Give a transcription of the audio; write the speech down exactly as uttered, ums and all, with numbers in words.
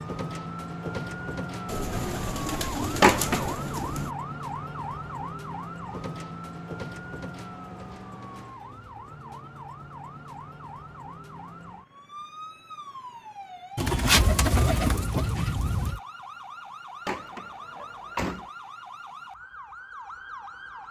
(no speech)